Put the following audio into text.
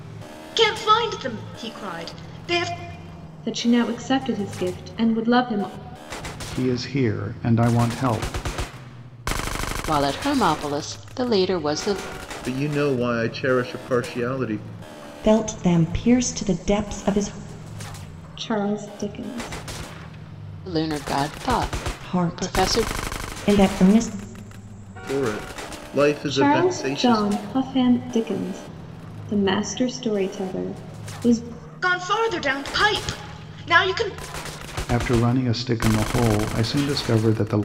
"Can't find them!" he cried. "They have..." That she now accepted his gift and would love him. "He is here, and I want help." While at Hermopolis, the leader was the... "But you know why I cherish a partiality." Felt them pierce to the depths of his... Charles Dickens. Lunar god Thoth. Heart. Professor... In that earnest... For it. Life is Charles a vexatious... John Huffam Dickens, the master storyteller, was... Gone farther down the pipe! Now you can... After running a stick in the hole, I soon discovered that the